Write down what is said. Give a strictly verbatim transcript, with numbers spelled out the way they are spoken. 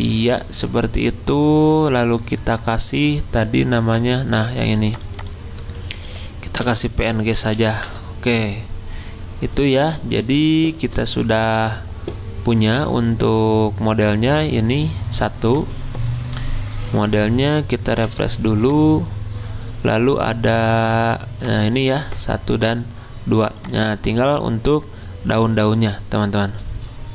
Iya, seperti itu. Lalu kita kasih tadi namanya, nah yang ini kita kasih P N G saja. Oke, itu ya. Jadi kita sudah punya untuk modelnya ini satu. Modelnya kita refresh dulu. Lalu ada, nah ini ya, satu dan dua. Nah, tinggal untuk daun-daunnya teman-teman.